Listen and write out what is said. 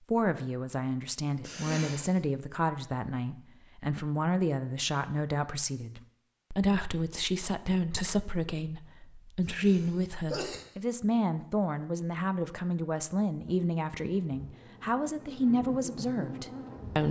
4 of you, as I understand it, were in the vicinity of the cottage that night, and from one or the other the shot no doubt proceeded." "And afterwards she sat down to supper again, and Trine with her." "If this man, Thorn, was in the habit of coming to West Lynne, evening after evening, how was it that he never was observed?"